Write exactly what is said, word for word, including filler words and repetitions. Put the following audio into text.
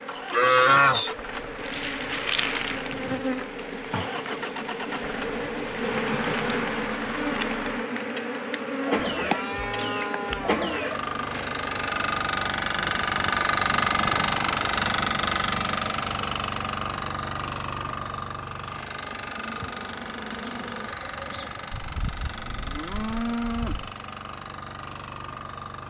(no speech)